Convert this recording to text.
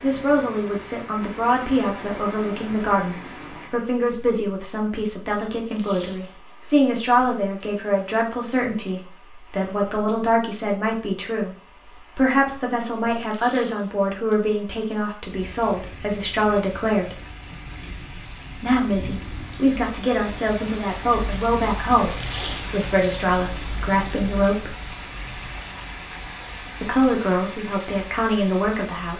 Miss Rosalie would sit on the broad piazza overlooking the garden, her fingers busy with some piece of delicate embroidery. Seeing Estralla there gave her a dreadful certainty that what the little darky said might be true. Perhaps the vessel might have others on board who were being taken off to be sold, as Estralla declared. "Now, Missy, we's got to get ourselves into that boat and row back home," whispered Estralla, grasping the rope. The colored girl, who helped Aunt Connie in the work of the house,